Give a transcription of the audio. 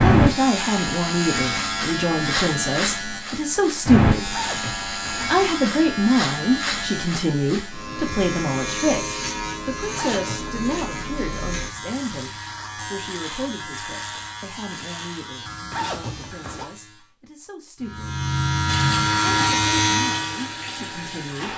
I wish I hadn't one either, rejoined the Princess. It is so stupid. I have a great mind, she continued, to play them all a trick. The Princess did not appear to understand him, so she repeated his question. I hadn't one either, rejoined the Princess. It is so stupid. I have a great mind, she continued,